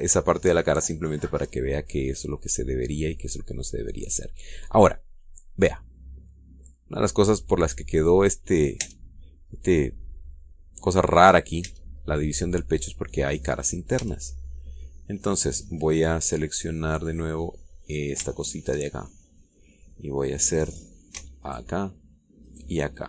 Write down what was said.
esa parte de la cara simplemente para que vea qué es lo que se debería y qué es lo que no se debería hacer. Ahora, vea. Una de las cosas por las que quedó cosa rara aquí, la división del pecho, es porque hay caras internas. Entonces voy a seleccionar de nuevo esta cosita de acá. Y voy a hacer acá y acá.